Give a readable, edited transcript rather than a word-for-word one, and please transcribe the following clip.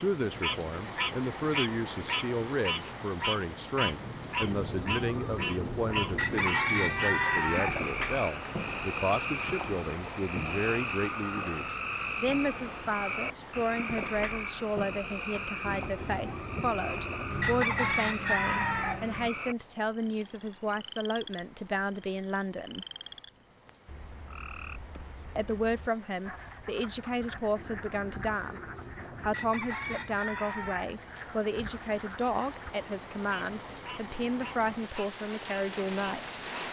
Through this reform, and the further use of steel ribs for imparting strength, and thus admitting of the employment of thinner steel plates for the actual shell, the cost of shipbuilding will be very greatly reduced. Then Mrs. Sparsit, drawing her draggled shawl over her head to hide her face, followed, boarded the same train, and hastened to tell the news of his wife's elopement to Bounderby in London. At the word from him, the educated horse had begun to dance. How Tom had slipped down and got away, while the educated dog, at his command, had penned the frightened porter in the carriage all night.